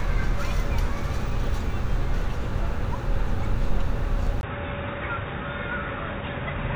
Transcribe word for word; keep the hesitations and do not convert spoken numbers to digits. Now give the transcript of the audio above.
(no speech)